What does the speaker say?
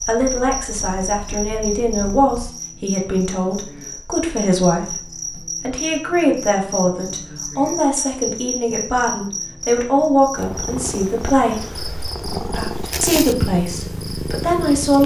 A little exercise after an early dinner was, he had been told, good for his wife, and he agreed therefore that on their second evening at Baden they would all walk up and see the play. To see the place, but then I saw